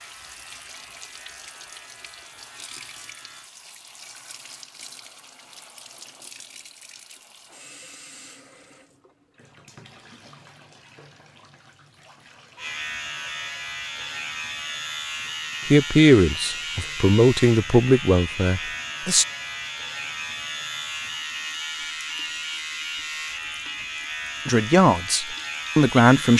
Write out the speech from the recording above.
The appearance of promoting the public welfare. ...100 yards on the ground from